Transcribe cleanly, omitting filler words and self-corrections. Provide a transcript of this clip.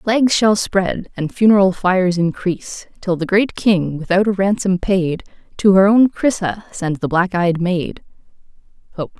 Legs shall spread, and funeral fires increase, till the great king, without a ransom paid, to her own Crissa send the black-eyed maid. Hope.